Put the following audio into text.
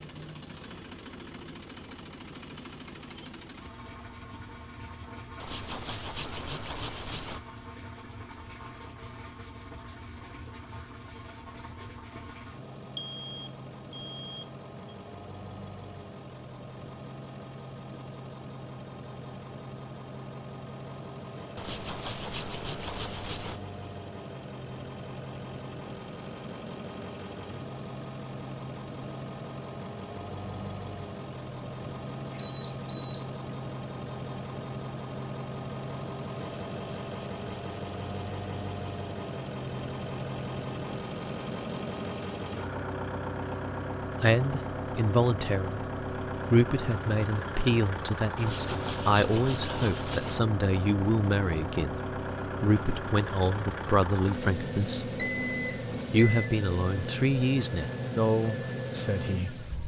And, involuntarily, Rupert had made an appeal to that instinct. "I always hope that someday you will marry again," Rupert went on with brotherly frankness. "You have been alone 3 years now." "No," said he.